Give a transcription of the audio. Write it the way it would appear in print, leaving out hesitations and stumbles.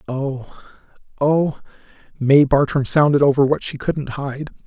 Oh, May Bartram sounded over what she couldn't hide.